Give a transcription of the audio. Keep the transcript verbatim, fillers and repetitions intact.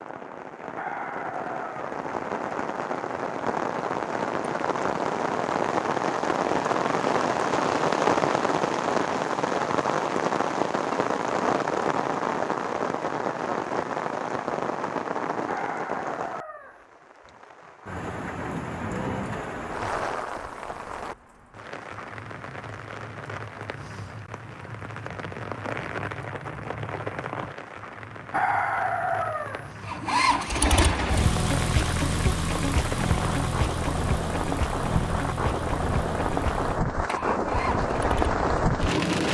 (no speech)